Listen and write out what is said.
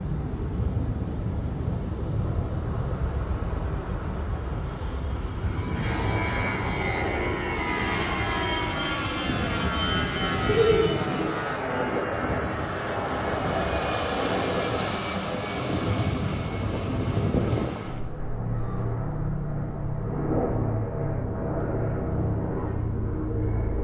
(no speech)